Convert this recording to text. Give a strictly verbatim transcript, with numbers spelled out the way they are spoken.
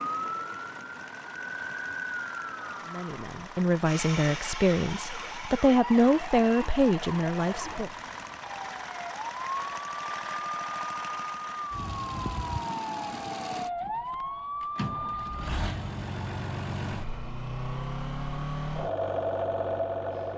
Many men, in revising their experience, that they have no fairer page in their life's book.